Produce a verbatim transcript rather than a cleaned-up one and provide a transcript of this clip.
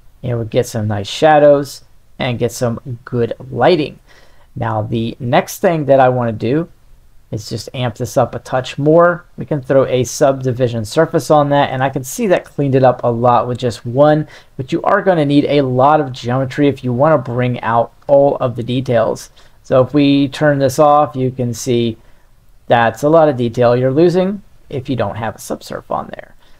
and we'll get some nice shadows and get some good lighting. Now the next thing that I want to do is just amp this up a touch more. We can throw a subdivision surface on that, and I can see that cleaned it up a lot with just one, but you are going to need a lot of geometry if you want to bring out all of the details. So if we turn this off, you can see that's a lot of detail you're losing if you don't have a subsurf on there.